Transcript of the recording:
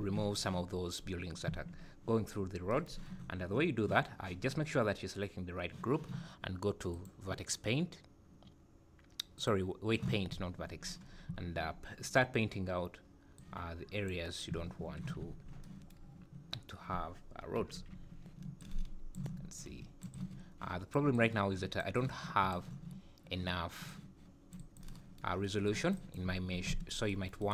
remove some of those buildings that are going through the roads. And the way you do that, I just make sure that you're selecting the right group and go to vertex paint. Sorry, weight paint, not vertex, and start painting out the areas you don't want to have roads. Let's see. The problem right now is that I don't have enough resolution in my mesh, so you might want